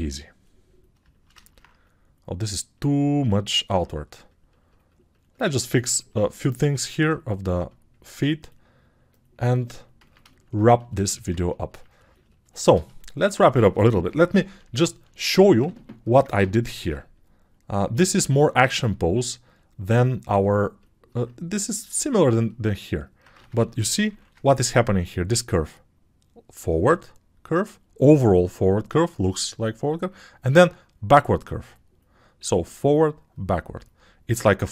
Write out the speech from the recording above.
Easy. Oh, this is too much outward. Let's just fix a few things here of the feet and wrap this video up. So let's wrap it up a little bit. Let me just show you what I did here. This is more action pose than our... this is similar than here. But you see what is happening here. This curve. Forward curve. Overall forward curve. Looks like forward curve. And then backward curve. So forward, backward. It's like a